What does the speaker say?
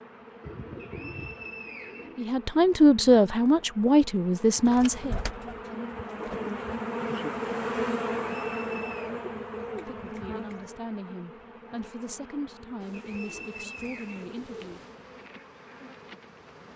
He had time to observe how much whiter was this man's hair. Difficulty in understanding him, and for the second time in this extraordinary interview.